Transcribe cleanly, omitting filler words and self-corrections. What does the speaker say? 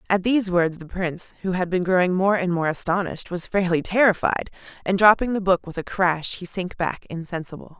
At these words, the prince, who had been growing more and more astonished, was fairly terrified, and dropping the book with a crash, he sank back insensible.